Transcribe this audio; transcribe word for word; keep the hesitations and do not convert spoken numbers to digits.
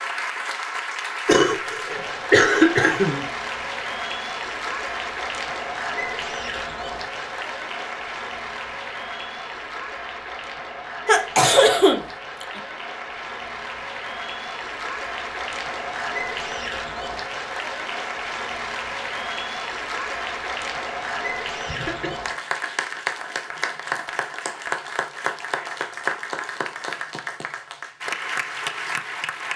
(no speech)